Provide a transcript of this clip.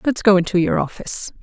Let's go into your office.